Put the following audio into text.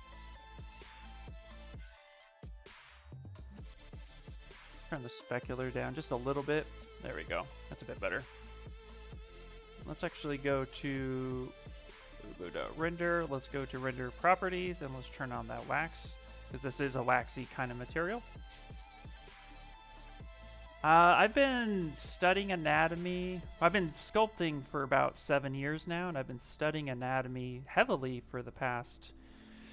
Turn the specular down just a little bit. There we go. That's a bit better. Let's actually go to render. Let's go to render properties and let's turn on that wax, because this is a waxy kind of material. I've been studying anatomy. I've been sculpting for about 7 years now, and I've been studying anatomy heavily for the past